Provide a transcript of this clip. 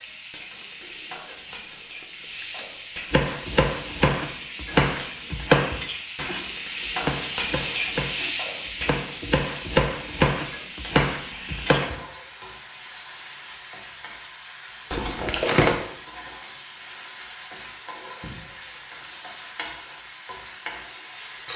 (no speech)